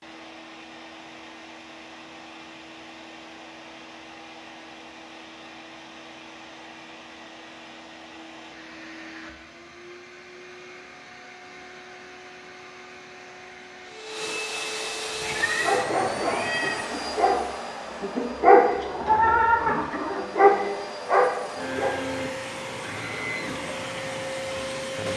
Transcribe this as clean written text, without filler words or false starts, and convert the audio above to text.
(no speech)